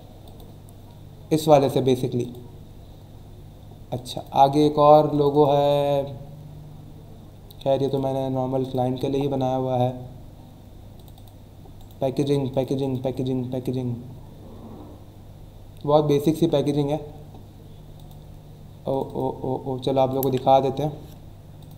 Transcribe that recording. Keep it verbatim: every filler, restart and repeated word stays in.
इस वाले से बेसिकली। अच्छा, आगे एक और लोगो है, खैर ये तो मैंने नॉर्मल क्लाइंट के लिए ही बनाया हुआ है। पैकेजिंग पैकेजिंग पैकेजिंग पैकेजिंग बहुत बेसिक सी पैकेजिंग है। ओ ओ ओ ओ चलो आप लोगों को दिखा देते हैं।